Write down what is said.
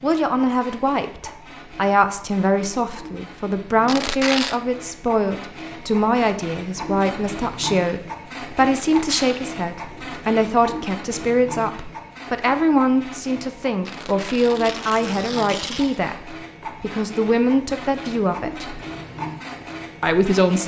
"Will your honor have it wiped?" I asked him very softly, for the brown appearance of it spoiled, to my idea, his white mustachio; but he seemed to shake his head, and I thought it kept his spirits up. But everyone seemed to think or feel that I had a right to be there, because the women took that view of it. With his own